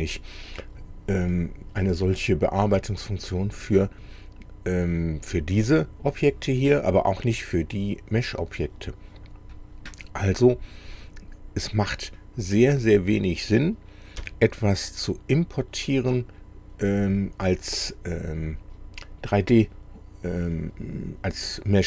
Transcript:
eine solche Bearbeitungsfunktion für diese Objekte hier, aber auch nicht für die Mesh-Objekte. Also es macht sehr, sehr wenig Sinn, etwas zu importieren als 3D, als Mesh